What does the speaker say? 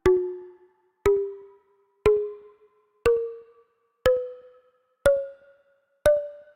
(no speech)